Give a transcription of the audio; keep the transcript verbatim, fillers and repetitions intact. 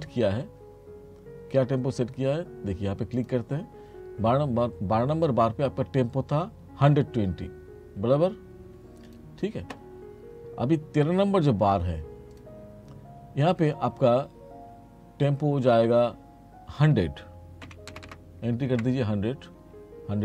किया है, क्या टेम्पो सेट किया है, देखिए यहाँ पे क्लिक करते हैं, बारह नंबर बारह नंबर बार पे आपका टेम्पो था हंड्रेड ट्वेंटी, बराबर, ठीक है। अभी तेरह नंबर जो बार है यहाँ पे आपका टेम्पो हो जाएगा हंड्रेड, एंट्री कर दीजिए हंड्रेड,